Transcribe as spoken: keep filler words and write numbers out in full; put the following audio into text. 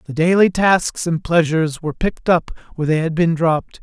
The daily tasks and pleasures were picked up where they had been dropped,